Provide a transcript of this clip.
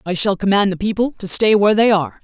I shall command the people to stay where they are.